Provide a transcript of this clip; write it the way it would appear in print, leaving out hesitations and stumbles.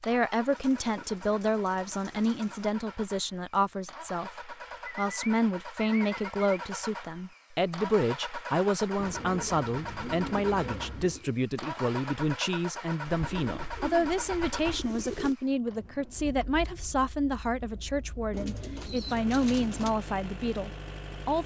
They are ever content to build their lives on any incidental position that offers itself, whilst men would fain make a globe to suit them. At the bridge I was at once unsaddled, and my luggage distributed equally between Cheese and Damfino. Although this invitation was accompanied with a curtsy that might have softened the heart of a churchwarden, it by no means mollified the beadle. All